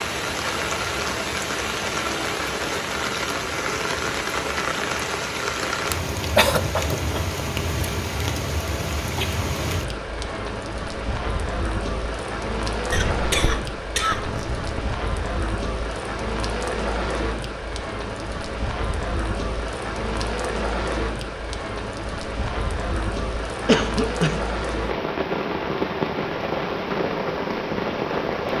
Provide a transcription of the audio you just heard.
(no speech)